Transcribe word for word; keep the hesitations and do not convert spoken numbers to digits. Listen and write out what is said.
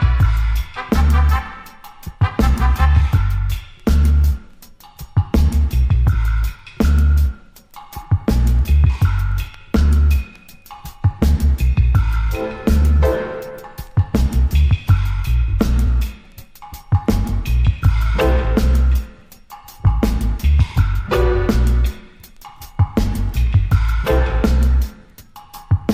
(no speech)